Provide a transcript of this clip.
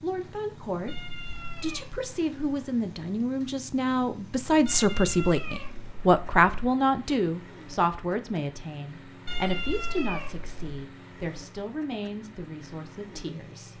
Lord Fancourt, did you perceive who was in the dining room just now, besides Sir Percy Blakeney? What craft will not do, soft words may attain, and if these do not succeed, there still remains the resource of tears.